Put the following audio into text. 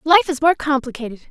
Life is more complicated.